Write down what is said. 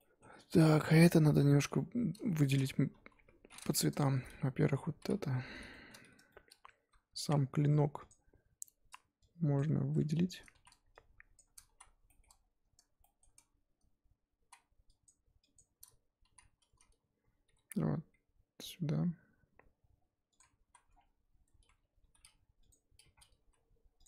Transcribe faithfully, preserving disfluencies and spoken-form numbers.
Так, а это надо немножко выделить по цветам. Во-первых, вот это. Сам клинок можно выделить. Вот сюда.